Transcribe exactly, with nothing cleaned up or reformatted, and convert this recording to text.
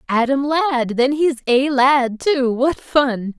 Adam Ladd, then he's a lad too. What fun!